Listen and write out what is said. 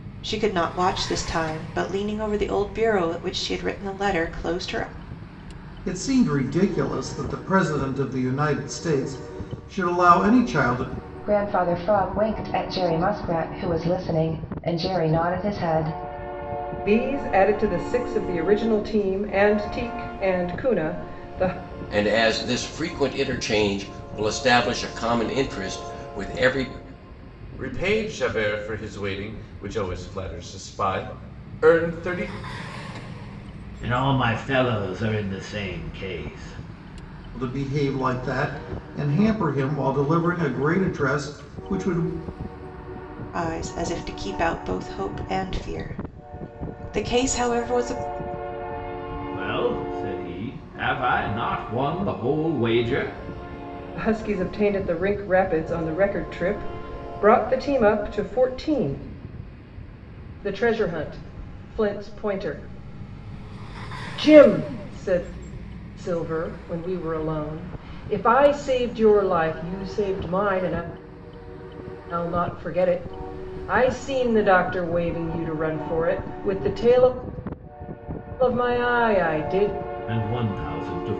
She could not watch this time, but leaning over the old bureau at which she had written the letter, closed her eyes. It seemed ridiculous that the President of the United States should allow any child to... Grandfather Frog winked at Jerry Muskrat, who was listening, and Jerry nodded his head. These, added to the 6 of the original team, and Teak and Kuna, And as this frequent interchange will establish a common interest with every... Repaid Javert for his waiting, which always flatters the spy. Earned 30... And all my fellows are in the same case. To behave like that and hamper him while delivering a great address which would... Eyes as if to keep out both hope and fear. The case, however, was a... Well, said he, have I not won the whole wager? The Huskies obtained at the Rink Rapids on the record trip brought the team up to 14. The treasure hunt. Flint's pointer. Jim, said Silver when we were alone, if I saved your life, you saved mine, and I'll not forget it. I seen the doctor waving you to run for it, with the tail of my eye, I did. And 1,000 to